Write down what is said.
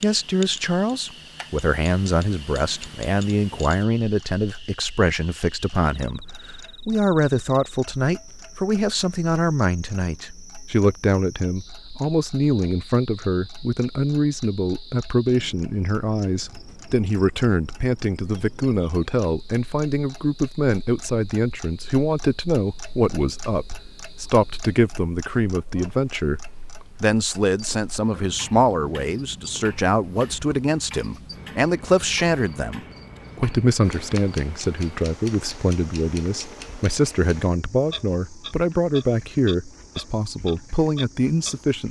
"Yes, dearest Charles?" with her hands on his breast, and the inquiring and attentive expression fixed upon him. "We are rather thoughtful tonight, for we have something on our mind tonight." She looked down at him, almost kneeling in front of her, with an unreasonable approbation in her eyes. Then he returned, panting, to the Vicuna Hotel, and finding a group of men outside the entrance who wanted to know what was up, stopped to give them the cream of the adventure. Then Slid sent some of his smaller waves to search out what stood against him, and the cliffs shattered them. "Quite a misunderstanding," said Hoopdriver with splendid readiness. "My sister had gone to Bognor, but I brought her back here as possible, pulling at the insufficient